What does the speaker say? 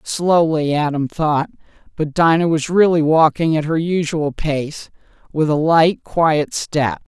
Slowly, Adam thought, but Dinah was really walking at her usual pace, with a light, quiet step.